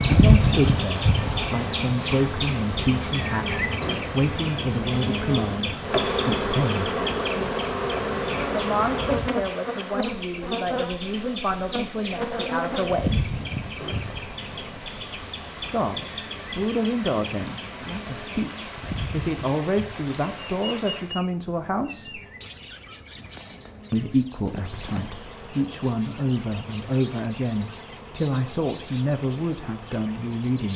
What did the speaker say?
One stood there, like some broken and beaten cat, waiting for the word of command to pay. The long thick hair was the one beauty that it was usually bundled into a net to be out of her way. So, through the window then, like a thief. Is it always through that door that you come into a house? With equal appetite, each one over and over again, till I thought you never would have done rereading